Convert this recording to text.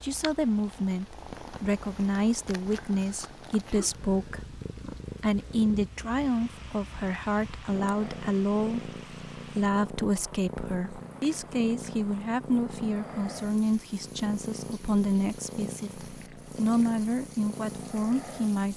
You saw the movement, recognized the weakness it bespoke, and in the triumph of her heart allowed a low laugh to escape her. In this case, he would have no fear concerning his chances upon the next visit, no matter in what form he might